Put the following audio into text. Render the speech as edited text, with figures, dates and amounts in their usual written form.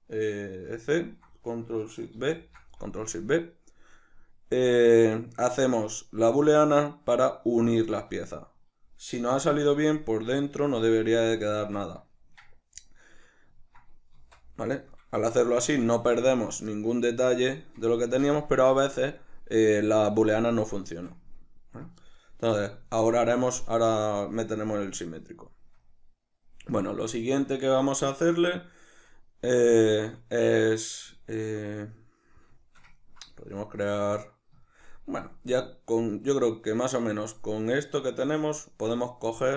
F, control shift B. Hacemos la booleana para unir las piezas. Si no ha salido bien, por dentro no debería de quedar nada. ¿Vale? Al hacerlo así no perdemos ningún detalle de lo que teníamos, pero a veces la booleana no funciona. ¿Vale? Entonces, ahora meteremos el simétrico. Bueno, lo siguiente que vamos a hacerle podríamos crear... Bueno, ya yo creo que más o menos con esto que tenemos podemos coger